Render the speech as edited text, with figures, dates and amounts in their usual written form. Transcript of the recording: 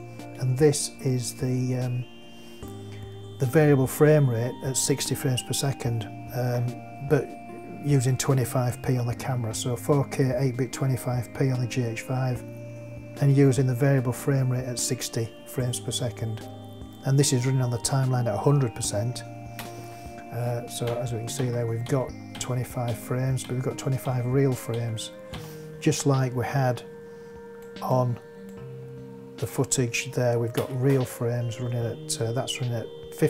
and this is the variable frame rate at 60 frames per second, but using 25p on the camera, so 4K 8-bit 25p on the GH5 and using the variable frame rate at 60 frames per second. And this is running on the timeline at 100%, so as we can see there, we've got 25 frames, but we've got 25 real frames, just like we had on the footage there. We've got real frames running at, that's running at 50